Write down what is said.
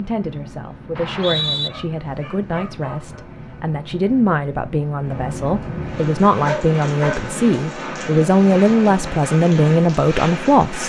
contented herself with assuring him that she had had a good night's rest, and that she didn't mind about being on the vessel. It was not like being on the open sea. It was only a little less pleasant than being in a boat on the Floss.